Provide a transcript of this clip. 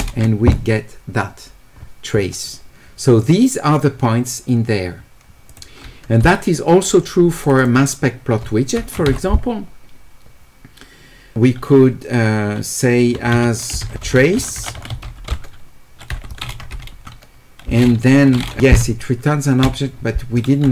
and we get that trace. So these are the points in there. And that is also true for a mass spec plot widget, for example. We could say as a trace, and then, yes, it returns an object, but we didn't